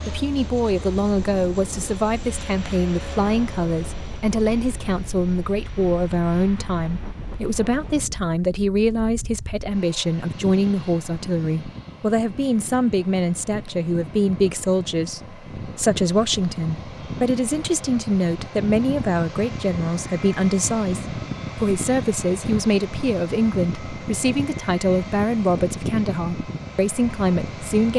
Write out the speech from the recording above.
The puny boy of the long ago was to survive this campaign with flying colours and to lend his counsel in the great war of our own time. It was about this time that he realised his pet ambition of joining the Horse Artillery. Well, there have been some big men in stature who have been big soldiers, such as Washington, but it is interesting to note that many of our great generals have been undersized. For his services, he was made a peer of England, receiving the title of Baron Roberts of Kandahar. Racing climate soon gave